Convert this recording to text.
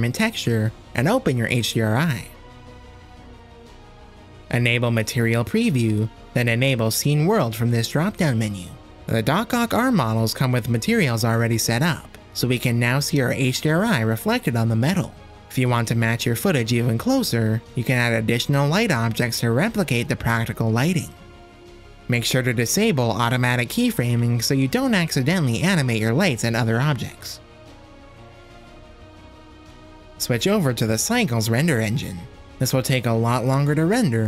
and texture, and open your HDRI. Enable Material Preview, then enable Scene World from this drop-down menu. The Doc Ock arm models come with materials already set up, so we can now see our HDRI reflected on the metal. If you want to match your footage even closer, you can add additional light objects to replicate the practical lighting. Make sure to disable automatic keyframing so you don't accidentally animate your lights and other objects. Switch over to the Cycles render engine. This will take a lot longer to render,